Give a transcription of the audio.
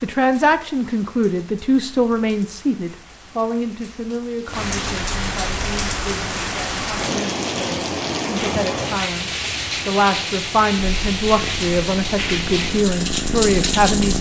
The transaction concluded, the two still remained seated, falling into familiar conversation about agreed business and unnecessary sympathetic silence, the last refinement and luxury of unaffected good feeling. The story of Cavendish